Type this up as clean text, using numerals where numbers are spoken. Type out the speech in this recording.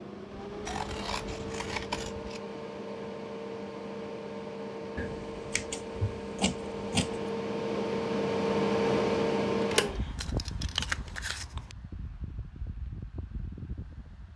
(no speech)